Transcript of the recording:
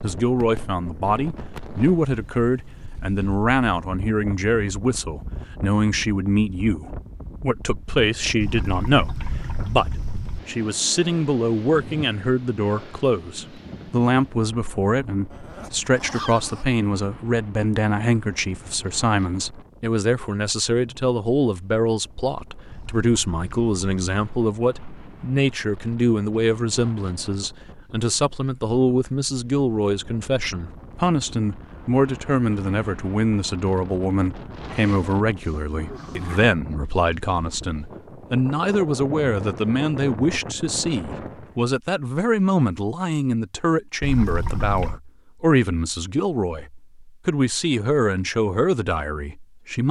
as Gilroy found the body, knew what had occurred, and then ran out on hearing Jerry's whistle, knowing she would meet you. What took place she did not know, but she was sitting below working and heard the door close. The lamp was before it, and stretched across the pane was a red bandana handkerchief of Sir Simon's. It was therefore necessary to tell the whole of Beryl's plot, to produce Michael as an example of what nature can do in the way of resemblances, and to supplement the whole with Mrs. Gilroy's confession. Coniston, more determined than ever to win this adorable woman, came over regularly. Then, replied Coniston, and neither was aware that the man they wished to see was at that very moment lying in the turret chamber at the Bower, or even Mrs. Gilroy. Could we see her and show her the diary,